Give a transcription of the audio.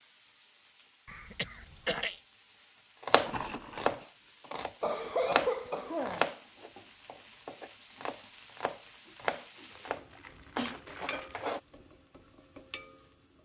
(no speech)